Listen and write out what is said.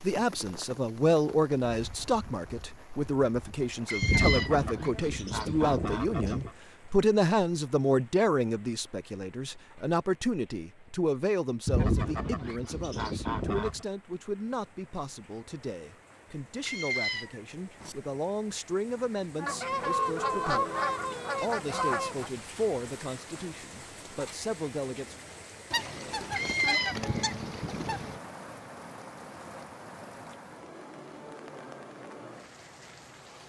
The absence of a well-organized stock market, with the ramifications of telegraphic quotations throughout the Union, put in the hands of the more daring of these speculators an opportunity to avail themselves of the ignorance of others to an extent which would not be possible today. Conditional ratification, with a long string of amendments, was first proposed. All the states voted for the Constitution, but several delegates